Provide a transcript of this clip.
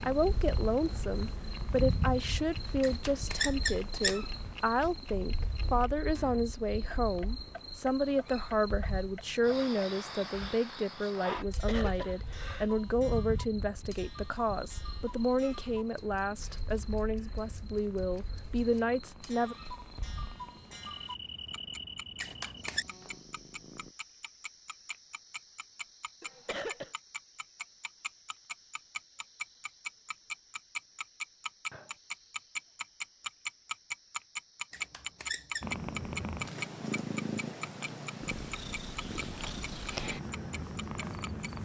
I won't get lonesome, but if I should feel just tempted to, I'll think Father is on his way home. Somebody at the Harbor Head would surely notice that the Big Dipper light was unlighted and would go over to investigate the cause. But the morning came at last, as mornings blessedly will be. The nights never...